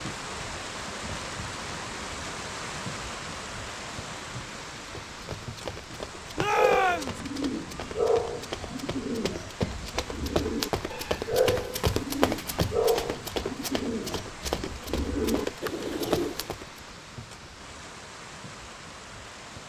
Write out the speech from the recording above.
(no speech)